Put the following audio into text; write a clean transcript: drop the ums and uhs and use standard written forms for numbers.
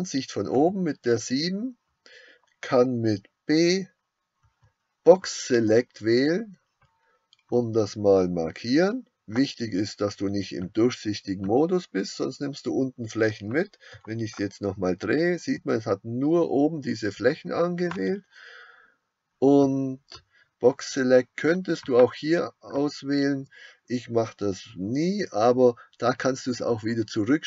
Sicht von oben mit der 7, kann mit B Box Select wählen, um das mal markieren. Wichtig ist, dass du nicht im durchsichtigen Modus bist, sonst nimmst du unten Flächen mit. Wenn ich es jetzt nochmal drehe, sieht man, es hat nur oben diese Flächen angewählt. Und Box Select könntest du auch hier auswählen. Ich mache das nie, aber da kannst du es auch wieder zurück